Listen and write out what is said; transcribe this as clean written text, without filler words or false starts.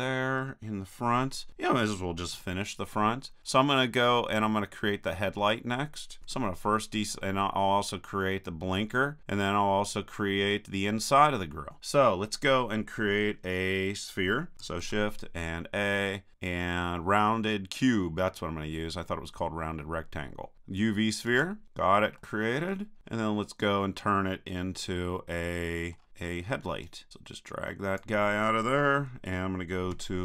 there in the front. Yeah, might as well just finish the front. So I'm going to go and I'm going to create the headlight next. So I'm going to first and I'll also create the blinker, and then I'll also create the inside of the grill. So let's go and create a sphere. So Shift and A and rounded cube. That's what I'm going to use. I thought it was called rounded rectangle. UV sphere. Got it created. And then let's go and turn it into a headlight. So just drag that guy out of there, and I'm going to go to